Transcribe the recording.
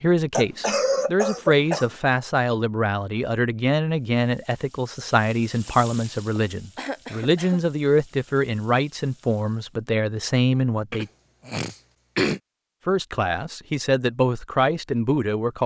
Here is a case. There is a phrase of facile liberality uttered again and again in ethical societies and parliaments of religion. The religions of the earth differ in rites and forms, but they are the same in what they... First class, he said that both Christ and Buddha were called